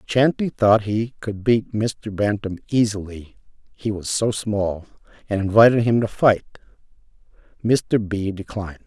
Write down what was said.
Chanty thought he could beat Mr. Bantam easily, he was so small, and invited him to fight. Mr. B declined.